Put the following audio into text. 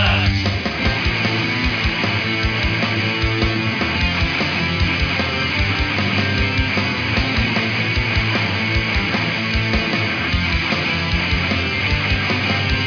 (no speech)